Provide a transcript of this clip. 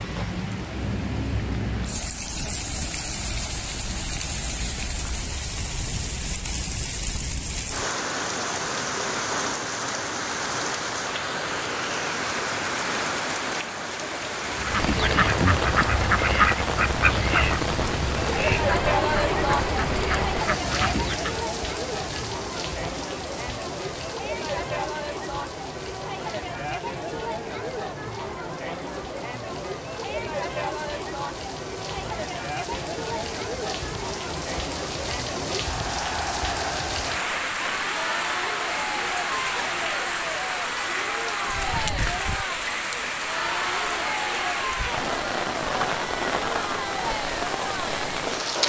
(no speech)